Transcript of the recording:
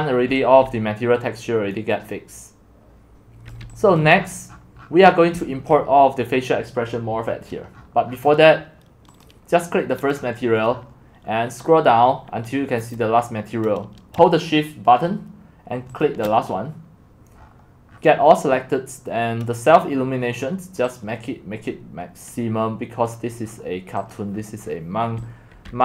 already all of the material texture already get fixed. So next, we are going to import all of the facial expression morph at here. But before that, just click the first material and scroll down until you can see the last material. Hold the shift button and click the last one. Get all selected, and the self illumination, just make it maximum, because this is a cartoon, this is a manga